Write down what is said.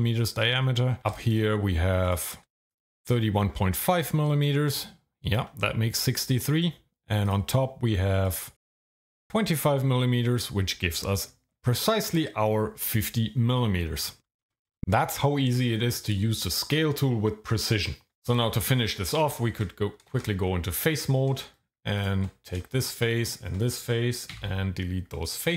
meters diameter. Up here we have 31.5 millimeters. Yeah, that makes 63. And on top we have 25 millimeters, which gives us precisely our 50 millimeters. That's how easy it is to use the scale tool with precision. So now to finish this off, we could quickly go into face mode and take this face and delete those faces.